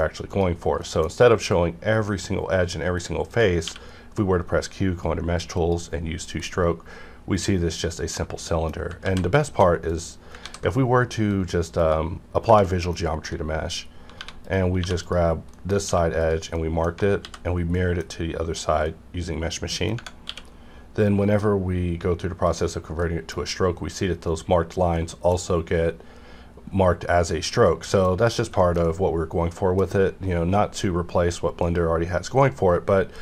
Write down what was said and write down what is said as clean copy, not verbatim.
actually going for. So instead of showing every single edge and every single face, if we were to press Q, go under Mesh Tools, and use 2-stroke, we see this just a simple cylinder. And the best part is if we were to just apply visual geometry to mesh, and we just grab this side edge and we marked it and we mirrored it to the other side using Mesh Machine, then whenever we go through the process of converting it to a stroke, we see that those marked lines also get marked as a stroke. So that's just part of what we're going for with it, you know, not to replace what Blender already has going for it, but